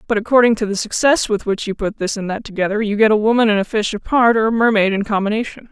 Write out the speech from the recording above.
But according to the success with which you put this and that together, you get a woman and a fish apart or a mermaid in combination.